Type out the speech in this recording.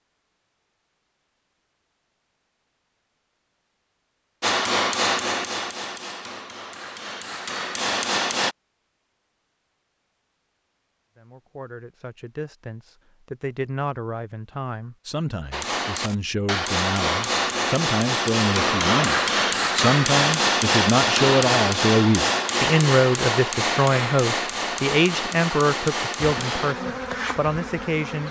Some of them were quartered at such a distance that they did not arrive in time. Sometimes the sun showed for an hour, sometimes for only a few minutes. Sometimes it did not show at all for a week. The inroad of this destroying host, the aged emperor took the field in person, but on this occasion